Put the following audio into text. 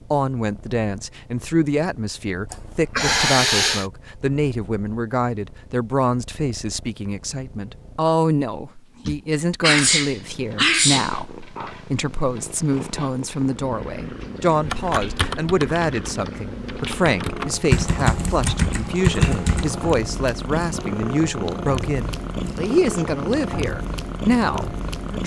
On went the dance, and through the atmosphere, thick with tobacco smoke, the native women were guided, their bronzed faces speaking excitement. "Oh no, he isn't going to live here now," interposed smooth tones from the doorway. John paused and would have added something, but Frank, his face half flushed in confusion, his voice less rasping than usual, broke in. "He isn't going to live here now.